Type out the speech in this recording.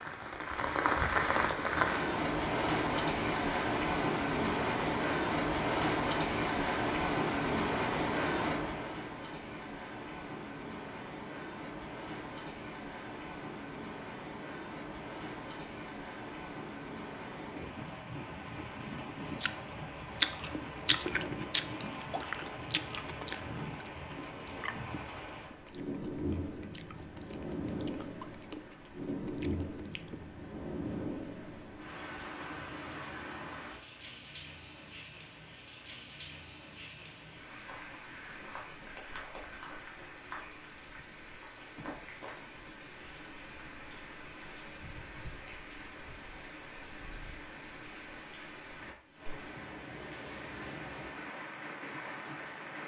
(no speech)